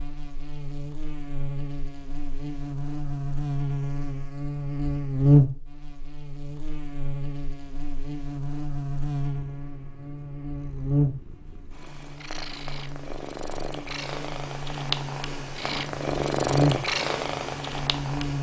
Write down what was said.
(no speech)